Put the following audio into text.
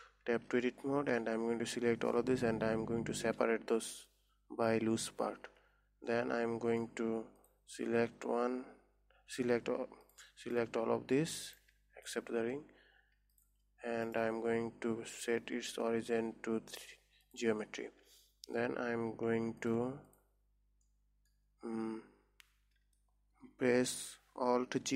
tap to edit mode, and I'm going to select all of this, and I'm going to separate those by loose part. Then I'm going to select all of this except the ring, and I'm going to set its origin to geometry. Then I'm going to press Alt G